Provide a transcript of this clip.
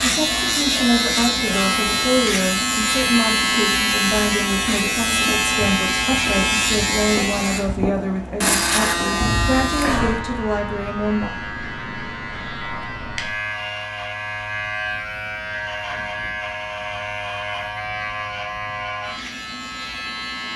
The substitution of the alkyl for the polyol and certain modifications in binding which made it possible to scramble upright instead of laying one above the other with edges outward, gradually gave to the library a more